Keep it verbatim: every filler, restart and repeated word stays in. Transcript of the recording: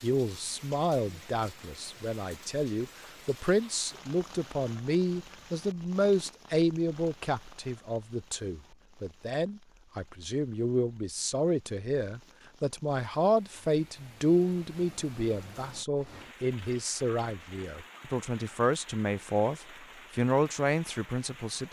You'll smile, doubtless, when I tell you the prince looked upon me as the most amiable captive of the two. But then, I presume you will be sorry to hear that my hard fate doomed me to be a vassal in his seraglio. April twenty-first to May fourth, funeral train through principal cities.